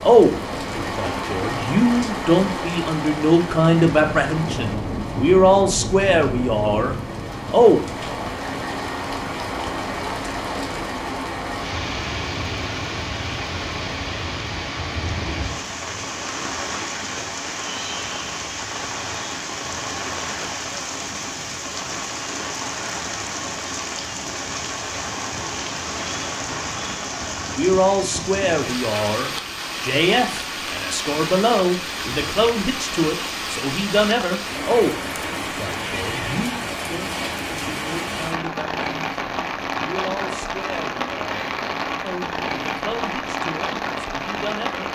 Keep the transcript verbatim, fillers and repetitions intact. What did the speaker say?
Oh, you don't be under no kind of apprehension. We're all square, we are. Oh. We're all square, we are. J F, and a score below, with a clone hitch to it, so he done ever. Oh. We're all square, we are. Oh, with a clone hitch to it, so he done ever.